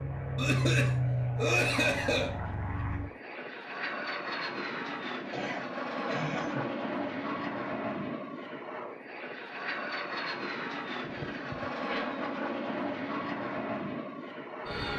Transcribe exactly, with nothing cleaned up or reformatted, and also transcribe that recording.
(no speech)